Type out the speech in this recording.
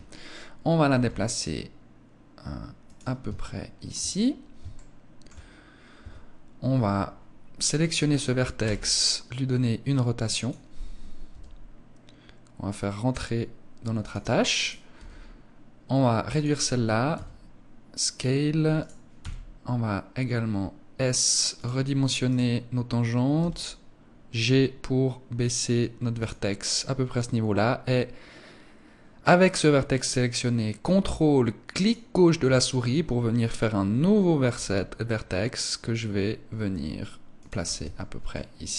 On va la déplacer à peu près ici. On va sélectionner ce vertex, lui donner une rotation. On va faire rentrer dans notre attache. On va réduire celle-là. Scale. On va également S, redimensionner nos tangentes. G pour baisser notre vertex à peu près à ce niveau-là. Et avec ce vertex sélectionné, CTRL, clic gauche de la souris pour venir faire un nouveau vertex que je vais venir placer à peu près ici.